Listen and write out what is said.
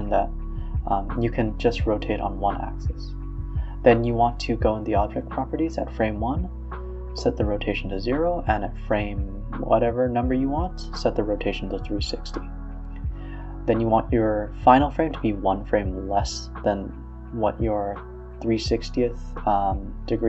that you can just rotate on one axis. Then you want to go in the object properties at frame 1, set the rotation to 0, and at frame whatever number you want, set the rotation to 360. Then you want your final frame to be one frame less than what your 3/60th degree